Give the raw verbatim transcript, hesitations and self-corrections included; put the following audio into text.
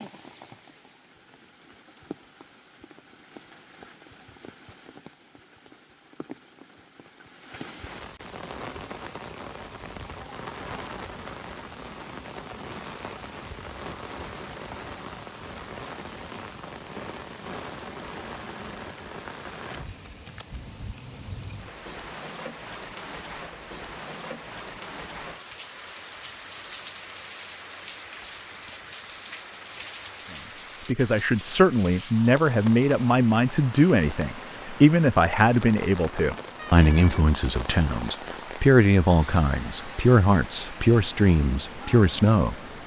Because I should certainly never have made up my mind to do anything, even if I had been able to. Finding influences of towns, purity of all kinds, pure hearts, pure streams, pure snow,